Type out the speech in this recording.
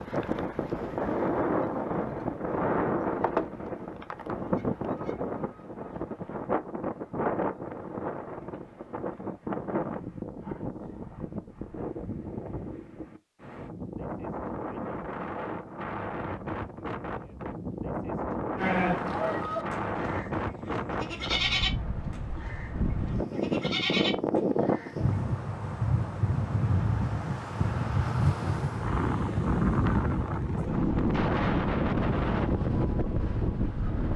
(no speech)